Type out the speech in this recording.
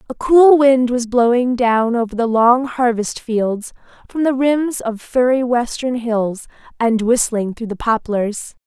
A cool wind was blowing down over the long harvest fields from the rims of furry western hills and whistling through the poplars.